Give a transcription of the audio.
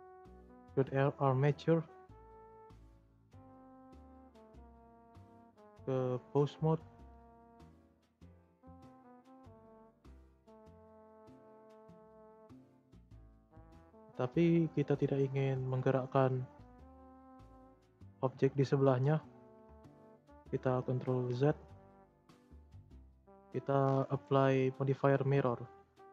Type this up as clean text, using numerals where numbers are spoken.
Good armature. Ke pose mode. Tapi kita tidak ingin menggerakkan objek di sebelahnya. Kita Ctrl Z. Kita apply modifier mirror.